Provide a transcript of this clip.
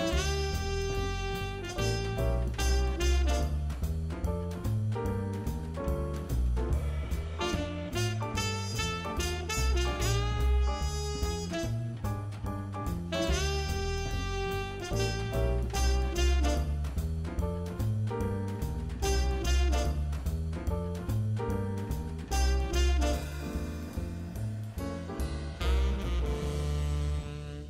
(no speech)